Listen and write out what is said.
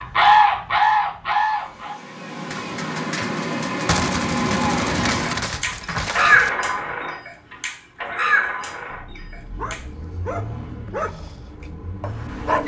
(no speech)